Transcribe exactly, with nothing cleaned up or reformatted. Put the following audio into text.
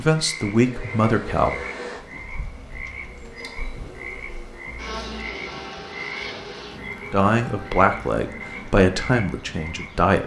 Prevents the weak mother cow. Dying of blackleg by a timely change of diet.